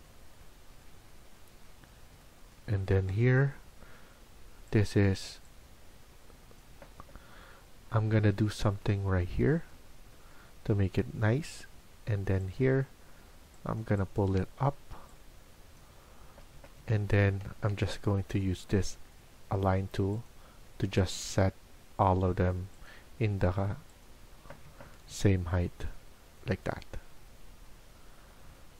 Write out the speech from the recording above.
And then here, this is, I'm gonna do something right here to make it nice. And then here, I'm gonna pull it up. And then I'm just going to use this align tool to just set all of them in the same height, like that.